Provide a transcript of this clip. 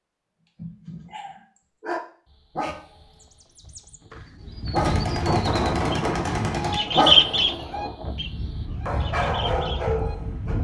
(no speech)